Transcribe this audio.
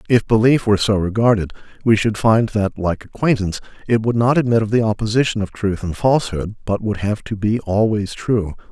If belief were so regarded, we should find that, like acquaintance, it would not admit of the opposition of truth and falsehood, but would have to be always true,